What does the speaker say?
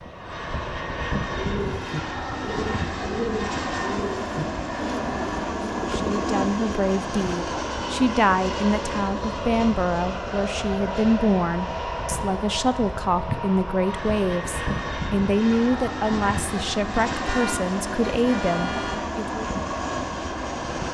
She had done her brave deed. She died in the town of Bamborough, where she had been born, like a shuttlecock in the great waves, and they knew that unless the shipwrecked persons could aid them,